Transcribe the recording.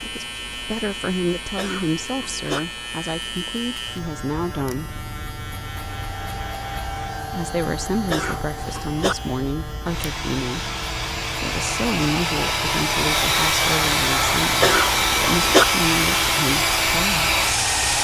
It was better for him to tell you himself, sir, as I conclude he has now done. As they were assembling for breakfast on this morning, Arthur came in. It was so unusual for them to leave the house early on Sunday that Mr. Keene looked at him